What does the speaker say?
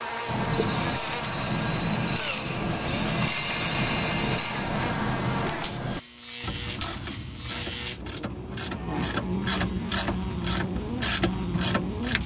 (no speech)